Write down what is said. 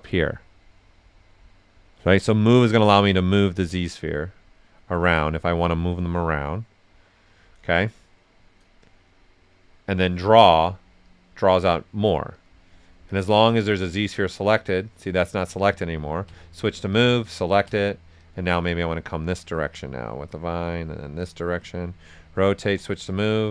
here. Right, so move is going to allow me to move the Z-sphere around if I want to move them around. Okay. And then draws out more. And as long as there's a Z-sphere selected, see that's not selected anymore, switch to move, select it, and now maybe I want to come this direction now with the vine, and then this direction. Rotate, switch to move.